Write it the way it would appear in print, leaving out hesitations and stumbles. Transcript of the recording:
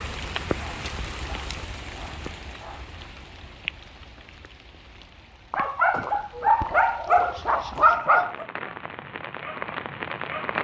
(no speech)